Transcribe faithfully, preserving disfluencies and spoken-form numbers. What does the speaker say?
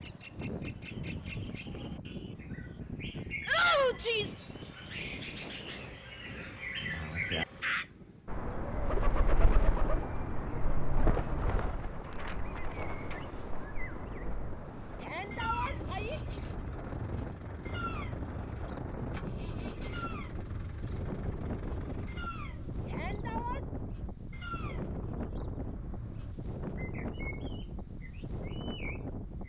Oh, jeez! Okay.